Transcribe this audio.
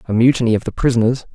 A mutiny of the prisoners,